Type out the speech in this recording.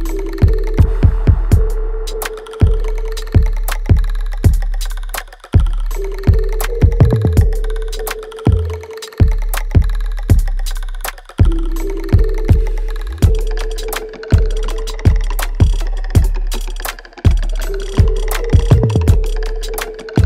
(no speech)